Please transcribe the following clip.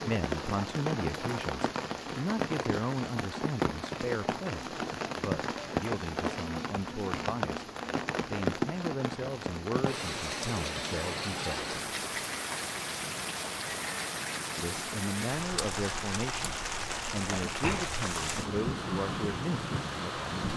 Men, upon too many occasions, do not give their own understandings fair play, but, yielding to some untoward bias, they entangle themselves in words and confound themselves. This in the manner of their formation, and in a free dependence of those who are to admit